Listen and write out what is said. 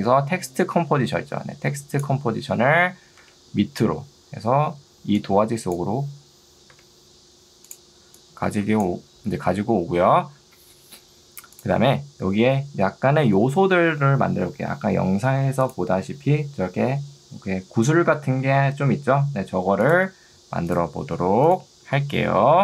그래서 텍스트 컴포지션 있죠. 네, 텍스트 컴포지션을 밑으로 해서 이 도화지 속으로 가지고 오고요. 그 다음에 여기에 약간의 요소들을 만들어 볼게요. 아까 영상에서 보다시피 저렇게 구슬 같은 게 좀 있죠. 네, 저거를 만들어 보도록 할게요.